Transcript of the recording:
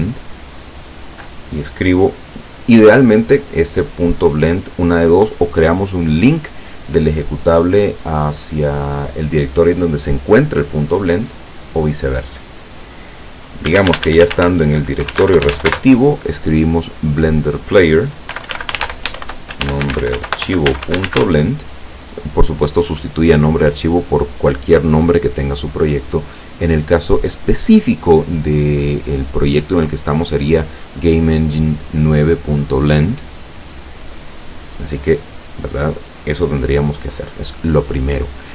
y escribo idealmente este punto blend, una de dos, o creamos un link del ejecutable hacia el directorio en donde se encuentra el punto blend, o viceversa. Digamos que ya estando en el directorio respectivo, escribimos Blender Player, nombre de archivo .blend. Por supuesto, sustituya nombre de archivo por cualquier nombre que tenga su proyecto. En el caso específico del proyecto en el que estamos sería Game Engine 9.blend. Así que, ¿verdad? Eso tendríamos que hacer, es lo primero.